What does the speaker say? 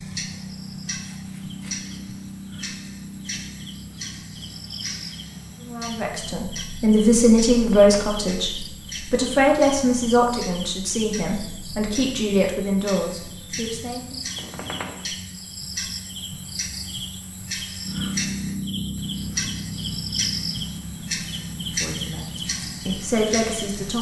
Around Rexton, in the vicinity of Rose Cottage, but afraid lest Mrs. Octagon should see him and keep Juliet within doors, he abstained. Save legacies to Tom.